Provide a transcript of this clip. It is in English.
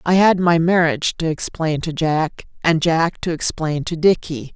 I had my marriage to explain to Jack, and Jack to explain to Dickie.